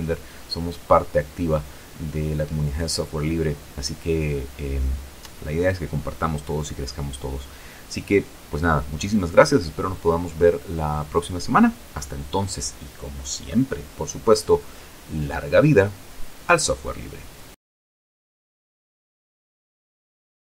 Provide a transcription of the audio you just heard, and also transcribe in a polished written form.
somos parte activa de la comunidad de software libre, así que la idea es que compartamos todos y crezcamos todos. Así que pues nada, muchísimas gracias, espero nos podamos ver la próxima semana. Hasta entonces, y como siempre, por supuesto, larga vida al software libre.